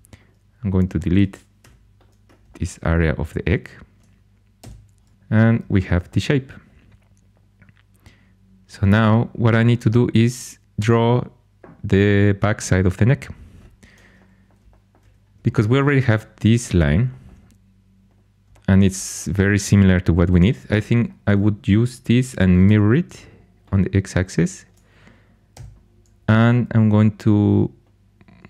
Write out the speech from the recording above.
I'm going to delete this area of the egg. And we have the shape. So now what I need to do is draw the back side of the neck. Because we already have this line and it's very similar to what we need, I think I would use this and mirror it on the x-axis. And I'm going to